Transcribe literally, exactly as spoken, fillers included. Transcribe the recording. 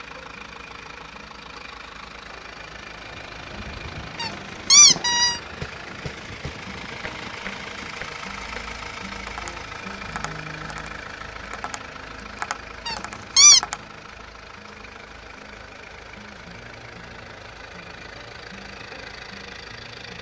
(no speech)